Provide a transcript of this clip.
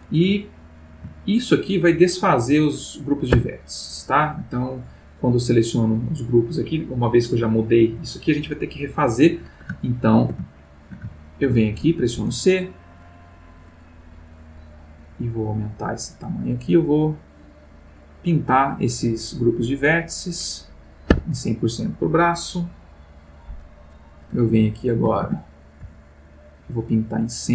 E isso aqui vai desfazer os grupos de vértices, tá? Então, quando eu seleciono os grupos aqui, uma vez que eu já mudei isso aqui, a gente vai ter que refazer. Então, eu venho aqui, pressiono C e vou aumentar esse tamanho aqui. Eu vou pintar esses grupos de vértices em 100% por braço. Eu venho aqui agora, eu vou pintar em 100%.